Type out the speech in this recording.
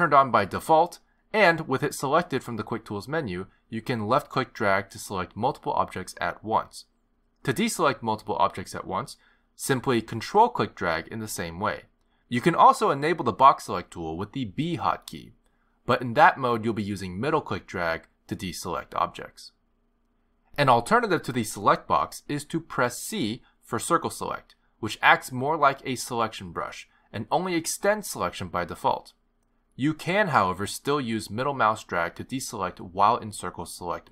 turned on by default, and with it selected from the Quick Tools menu, you can left-click drag to select multiple objects at once. To deselect multiple objects at once, simply Control-click drag in the same way. You can also enable the box select tool with the B hotkey, but in that mode you'll be using middle-click drag to deselect objects. An alternative to the select box is to press C for circle select, which acts more like a selection brush and only extends selection by default. You can, however, still use middle mouse drag to deselect while in circle select